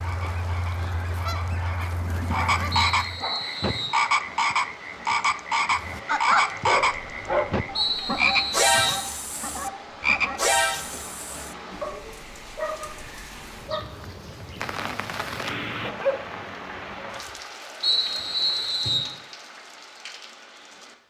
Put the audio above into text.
(no speech)